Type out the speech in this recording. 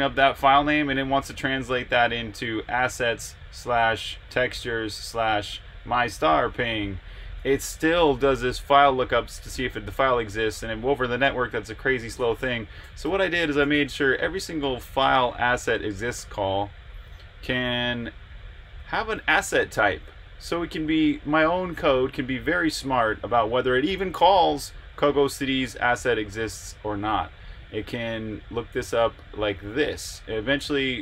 up that file name, and it wants to translate that into assets/textures/mystarping. It still does this file lookups to see if the file exists, and over the network that's a crazy slow thing. So what I did is I made sure every single file asset exists call can have an asset type, so it can be, my own code can be very smart about whether it even calls CocoCity's asset exists or not. It can look this up like this. Eventually